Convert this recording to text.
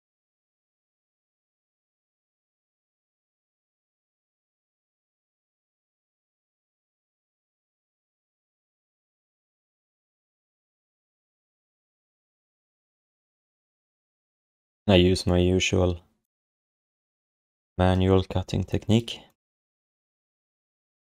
I use my usual manual cutting technique.